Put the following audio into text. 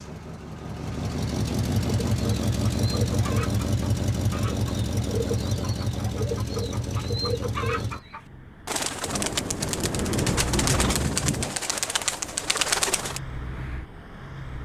(no speech)